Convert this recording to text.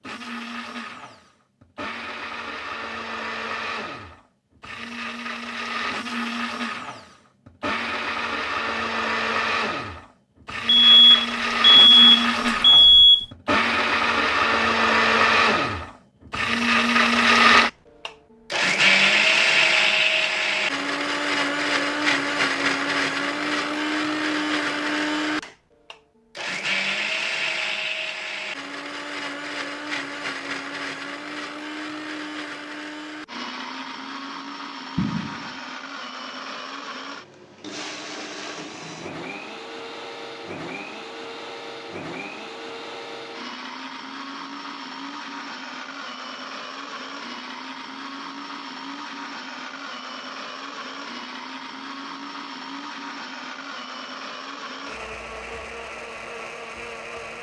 (no speech)